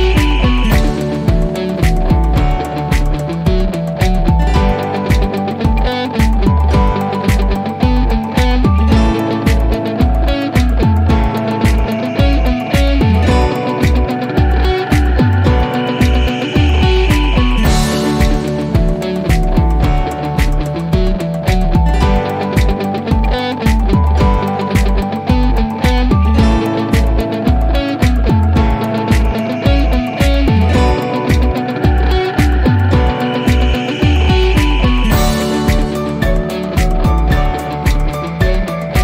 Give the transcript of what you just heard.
(no speech)